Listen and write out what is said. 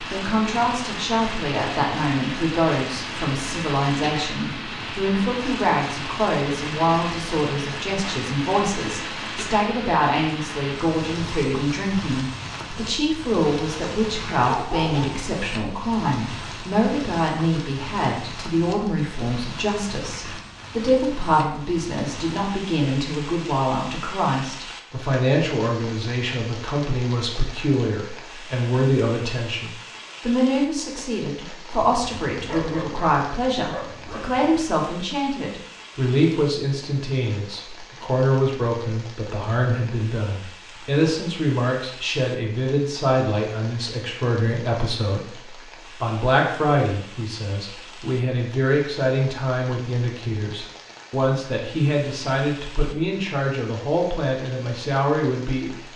When contrasted sharply at that moment, he goes from civilization, doing filthy rags of clothes and wild disorders of gestures and voices, staggered about aimlessly, gorging food and drinking. The chief rule was that witchcraft being an exceptional crime, no regard need be had to the ordinary forms of justice. The devil part of the business did not begin until a good while after Christ. The financial organization of the company was peculiar and worthy of attention. The manoeuvre succeeded, for Osterbridge, with a little cry of pleasure, declared himself enchanted. Relief was instantaneous. The corner was broken, but the harm had been done. Edison's remarks shed a vivid sidelight on this extraordinary episode. On Black Friday, he says, we had a very exciting time with the indicators. Once that he had decided to put me in charge of the whole plant and that my salary would be